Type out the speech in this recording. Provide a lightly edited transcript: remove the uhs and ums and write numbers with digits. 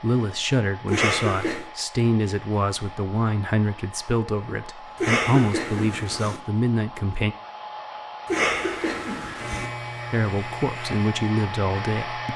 Lilith shuddered when she saw it, stained as it was with the wine Heinrich had spilt over it, and almost believed herself the midnight companion, terrible corpse in which he lived all day.